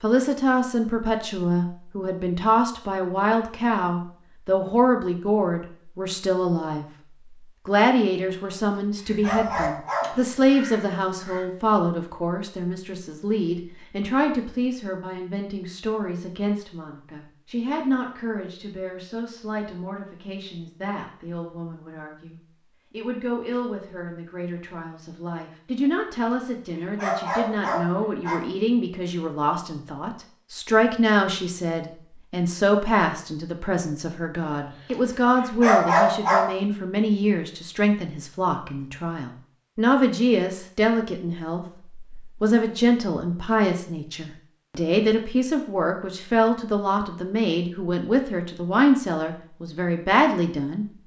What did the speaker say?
Felicitas and Perpetua, who had been tossed by a wild cow, though horribly gored, were still alive. Gladiators were summoned to behead them. The slaves of the household followed, of course, their mistress's lead, and tried to please her by inventing stories against Monica. She had not courage to bear so slight a mortification as that, the old woman would argue. It would go ill with her in the greater trials of life. "Did you not tell us at dinner that you did not know what you were eating because you were lost in thought? Strike now," she said, and so passed into the presence of her God. It was God's will that he should remain for many years to strengthen his flock in the trial. Navigius, delicate in health, was of a gentle and pious nature. The day that a piece of work which fell to the lot of the maid who went with her to the wine cellar was very badly done,